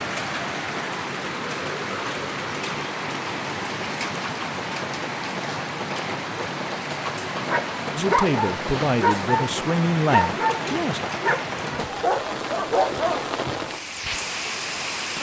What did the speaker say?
Is a table provided with a swinging lamp? Yes.